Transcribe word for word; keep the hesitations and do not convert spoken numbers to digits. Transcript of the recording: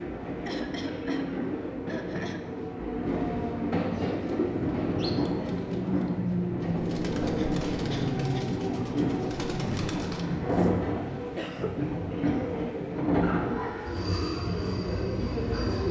(no speech)